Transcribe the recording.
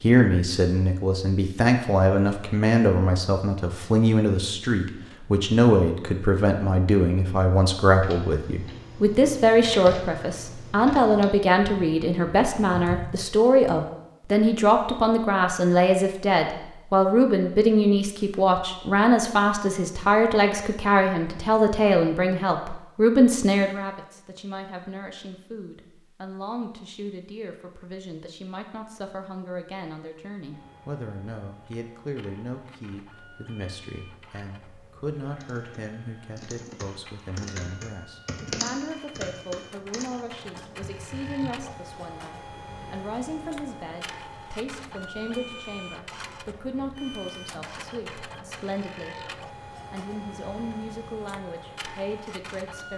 "Hear me," said Nicholas, "and be thankful I have enough command over myself not to fling you into the street, which no aid could prevent my doing if I once grappled with you." With this very short preface, Aunt Elinor began to read in her best manner the story of Then he dropped upon the grass and lay as if dead, while Reuben, bidding Eunice keep watch, ran as fast as his tired legs could carry him to tell the tale and bring help. Reuben snared rabbits that she might have nourishing food, and longed to shoot a deer for provision that she might not suffer hunger again on their journey. Whether or no, he had clearly no key to the mystery, and could not hurt him who kept it close within his own breast. The commander of the faithful, Harun al-Rashid, was exceeding restless one night, and rising from his bed, paced from chamber to chamber, but could not compose himself to sleep, splendidly, and in his own musical language, paid to the Great Spirit